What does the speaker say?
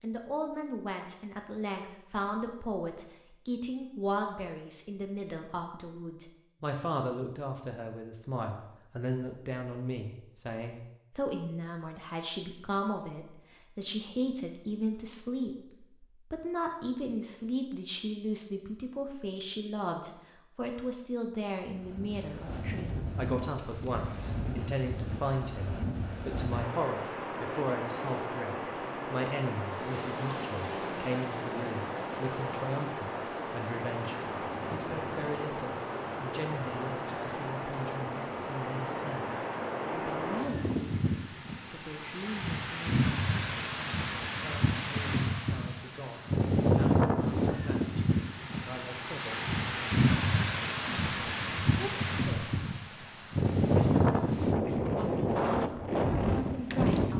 And the old man went and at length found the poet eating wild berries in the middle of the wood. My father looked after her with a smile, and then looked down on me, saying, So enamored had she become of it, that she hated even to sleep. But not even in sleep did she lose the beautiful face she loved, for it was still there in the middle of the tree. I got up at once, intending to find him, but to my horror, before I was half dressed, my enemy, Mrs. Mitchell, came into the room, looking triumphant and revengeful. He spoke very little, and generally looked as if he were conjuring something sad. I realized that the dream was not stars were gone, and the mountain vanished, while I saw it. What is this? Presently, exclaimed the young, something bright